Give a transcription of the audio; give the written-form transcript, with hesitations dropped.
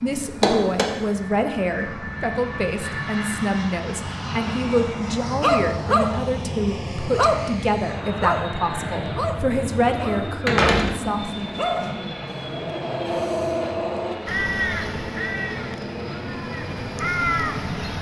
This boy was red-haired, freckled-faced, and snub-nosed, and he looked jollier than the other two put together, if that were possible, for his red hair curled and softened.